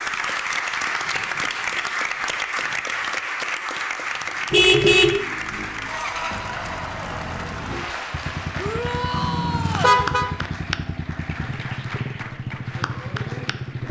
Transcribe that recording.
(no speech)